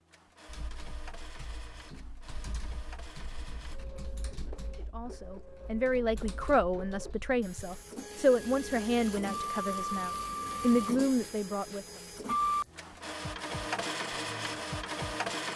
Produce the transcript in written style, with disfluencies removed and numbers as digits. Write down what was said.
Also, and very likely crow and thus betray himself. So at once her hand went out to cover his mouth, in the gloom that they brought with them.